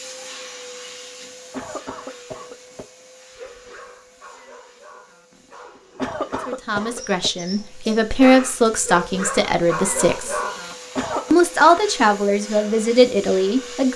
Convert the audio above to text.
Thomas Gresham gave a pair of silk stockings to Edward VI. Almost all the travelers who have visited Italy agree